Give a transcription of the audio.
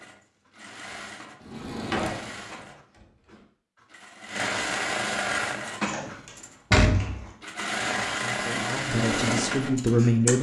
Let's distribute the remainder.